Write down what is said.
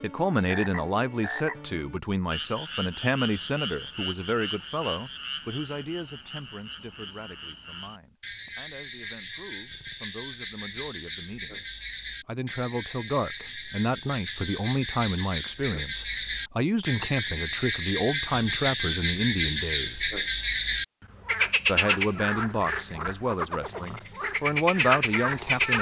It culminated in a lively set-to between myself and a Tammany senator who was a very good fellow, but whose ideas of temperance differed radically from mine, and as the event proved, from those of the majority of the meeting. I then traveled till dark, and that night, for the only time in my experience, I used in camping a trick of the old-time trappers in the Indian days. I had to abandon boxing as well as wrestling, for in one bout a young captain